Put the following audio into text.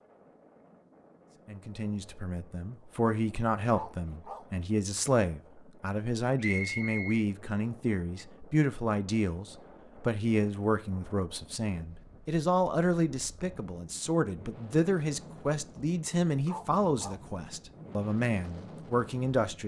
and continues to permit them, for he cannot help them, and he is a slave. Out of his ideas he may weave cunning theories, beautiful ideals, but he is working with ropes of sand. It is all utterly despicable and sordid, but thither his quest leads him, and he follows the quest of a man working industriously